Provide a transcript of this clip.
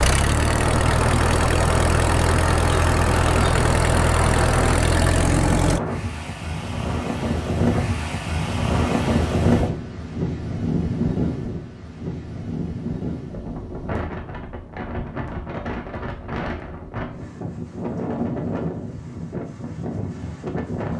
(no speech)